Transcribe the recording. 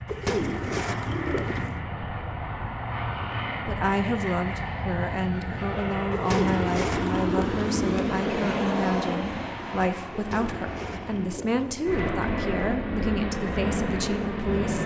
But I have loved her and her alone all my life, and I love her so that I cannot imagine life without her. And this man too, thought Pierre, looking into the face of the chief of police.